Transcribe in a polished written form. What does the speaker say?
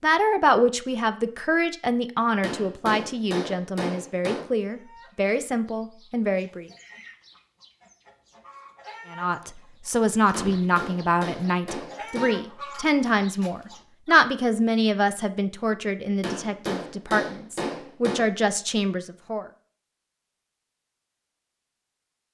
matter about which we have the courage and the honor to apply to you, gentlemen, is very clear, very simple, and very brief. Cannot, so as not to be knocking about at night 3, 10 times more. Not because many of us have been tortured in the detective departments, which are just chambers of horror.